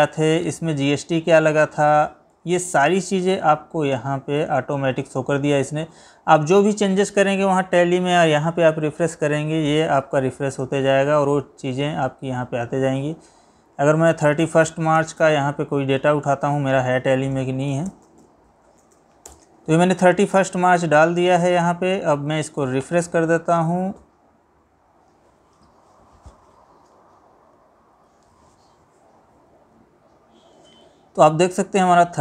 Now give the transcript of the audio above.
थे, इसमें GST क्या लगा था, ये सारी चीज़ें आपको यहाँ पे ऑटोमेटिक शो कर दिया इसने। आप जो भी चेंजेस करेंगे वहाँ टैली में और यहाँ पे आप रिफ़्रेश करेंगे, ये आपका रिफ़्रेश होते जाएगा और वो चीज़ें आपकी यहाँ पे आते जाएंगी। अगर मैं 31 मार्च का यहाँ पे कोई डेटा उठाता हूँ, मेरा है टैली में कि नहीं है, तो ये मैंने 31 मार्च डाल दिया है यहाँ पे। अब मैं इसको रिफ़्रेश कर देता हूँ। तो आप देख सकते हैं हमारा